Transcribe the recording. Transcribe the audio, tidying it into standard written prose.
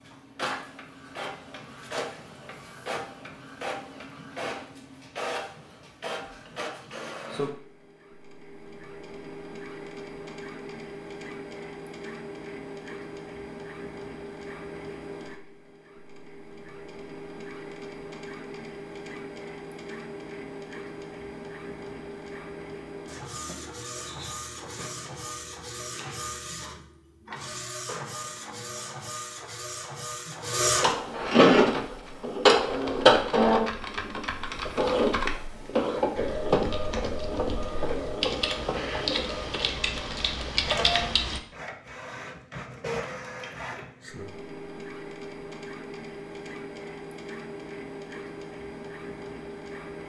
(no speech)